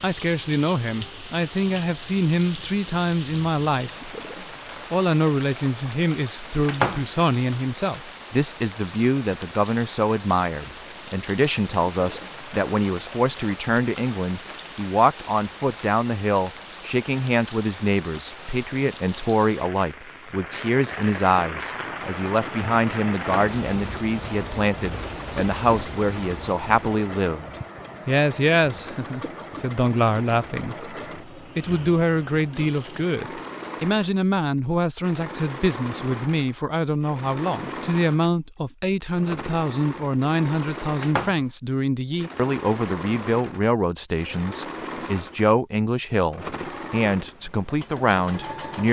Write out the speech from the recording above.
I scarcely know him. I think I have seen him 3 times in my life. All I know relating to him is through Busonian himself. This is the view that the governor so admired, and tradition tells us that when he was forced to return to England, he walked on foot down the hill, shaking hands with his neighbors, patriot and Tory alike, with tears in his eyes, as he left behind him the garden and the trees he had planted, and the house where he had so happily lived. Yes, said Danglars, laughing. It would do her a great deal of good. Imagine a man who has transacted business with me for I don't know how long, to the amount of 800,000 or 900,000 francs during the year. Early over the Reedville railroad stations is Joe English Hill, and to complete the round, near